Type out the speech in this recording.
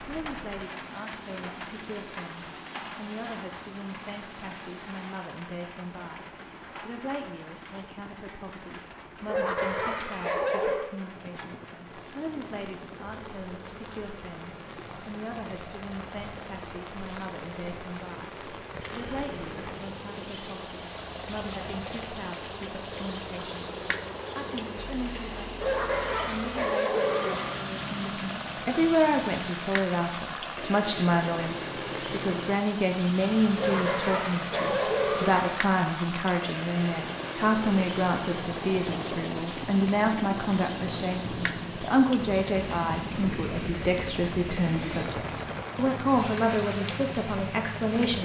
One of these ladies was Aunt Paula, a particular friend, and the other hoped to give in the same capacity to my mother in days gone by. But of late years, on account of her poverty, mother had been too proud to keep up communication with her. One of these ladies was Aunt Helen's particular friend, and the other hoped to give in the same capacity to my mother in days gone by. But of late years, on account of her poverty, mother had been too proud to keep up communication with her. Happiness, let me see myself. I'm living day by day, nursing the infant. Everywhere I went he followed after, much to my annoyance, because Granny gave me many and serious talkings to about the crime of encouraging young men, cast on me a glance of severe disapproval, and denounced my conduct as shameful. But Uncle JJ's eyes twinkled as he dexterously turned the subject. I went home, for mother would insist upon an explanation